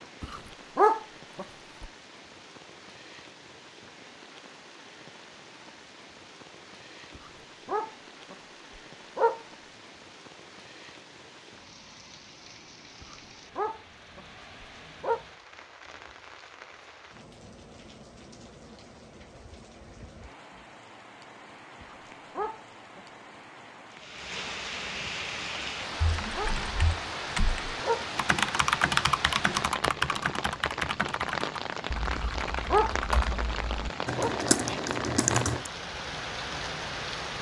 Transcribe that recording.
(no speech)